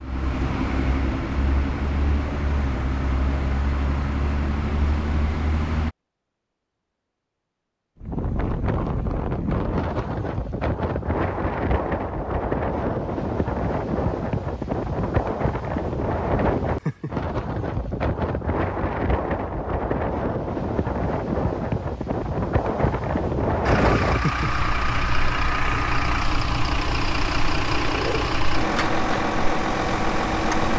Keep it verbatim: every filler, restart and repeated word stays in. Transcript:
(no speech)